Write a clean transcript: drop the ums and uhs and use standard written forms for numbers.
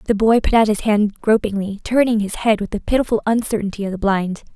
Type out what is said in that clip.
The boy put out his hand gropingly, turning his head with the pitiful uncertainty of the blind.